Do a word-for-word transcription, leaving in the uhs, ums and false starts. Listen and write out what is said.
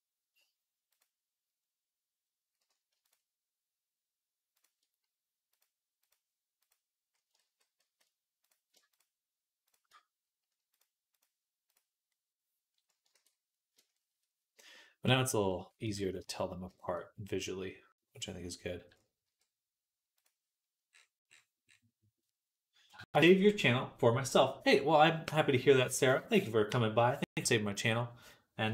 But now it's a little easier to tell them apart visually, which I think is good. I saved your channel for myself. Hey, well, I'm happy to hear that, Sarah. Thank you for coming by. Thanks for saving my channel. And